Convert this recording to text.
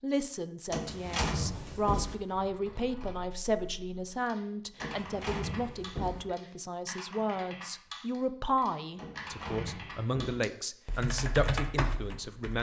"Listen," said T. X., grasping an ivory paper knife savagely in his hand, and tapping his blotting pad to emphasize his words. "You're a pie." To quote Among the Lakes and the seductive influence of romantic